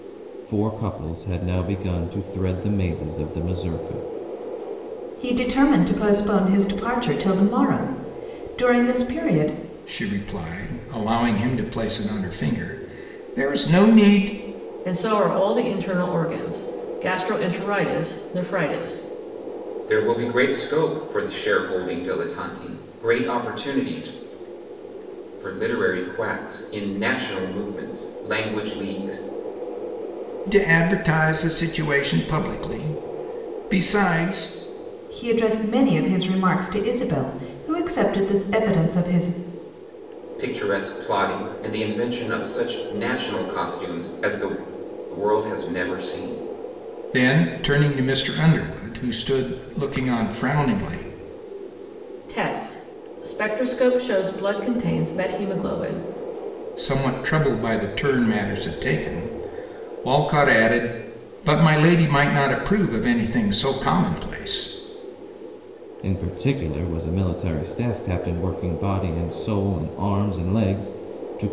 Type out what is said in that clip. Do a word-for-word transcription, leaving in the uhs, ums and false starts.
Four couples had now begun to thread the mazes of the mazurka. He determined to postpone his departure till the morrow. During this period, she replied, allowing him to place it on her finger, there is no need. And so are all the internal organs, gastroenteritis, nephritis. There will be great scope for the shareholding dilettanti, great opportunities for literary quacks in national movements, language leagues. To advertise the situation publicly. Besides, he addressed many of his remarks to Isabel, who accepted this evidence of his picturesque plotting and the invention of such national costumes as the world has never seen. Then, turning to Mister Underwood, who stood looking on frowningly. Tess. Spectroscope shows blood contains methemoglobin. Somewhat troubled by the turn matters had taken, Walcott added, but my lady might not approve of anything so commonplace. In particular was a military staff captain working body and soul and arms and legs